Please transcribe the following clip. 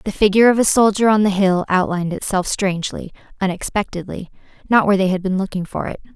The figure of a soldier on the hill outlined itself strangely, unexpectedly, not where they had been looking for it.